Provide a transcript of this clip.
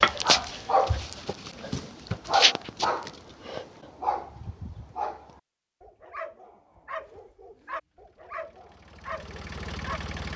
(no speech)